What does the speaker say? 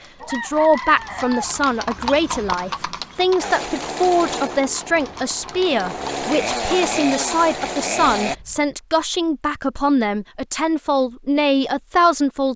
to draw back from the sun a greater life, things that could forge of their strength a spear, which, piercing the side of the sun, sent gushing back upon them a tenfold, nay, 1,000-fold